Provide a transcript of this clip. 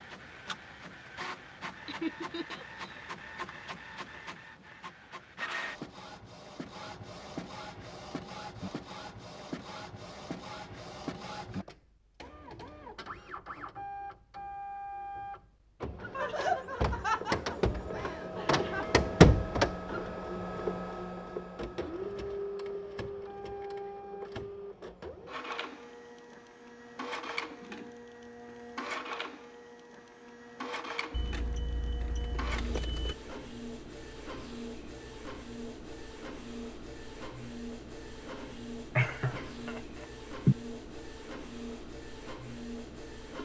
(no speech)